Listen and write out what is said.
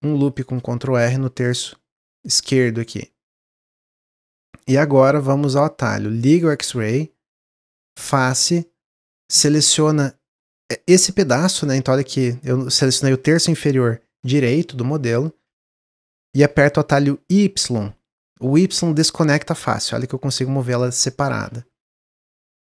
um loop com Ctrl R no terço esquerdo aqui. E agora vamos ao atalho. Liga o X-Ray, face, seleciona esse pedaço, né? Então olha aqui, eu selecionei o terço inferior direito do modelo e aperto o atalho Y. O Y desconecta a face, olha que eu consigo mover ela separada.